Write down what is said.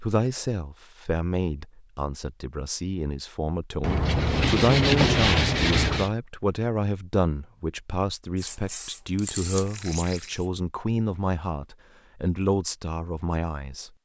"To thyself, fair maid," answered De Bracy in his former tone; "to thine own charms be ascribed whate'er I have done which passed the respect due to her whom I have chosen queen of my heart and lodestar of my eyes."